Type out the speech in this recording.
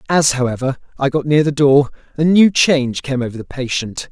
As, however, I got near the door, a new change came over the patient.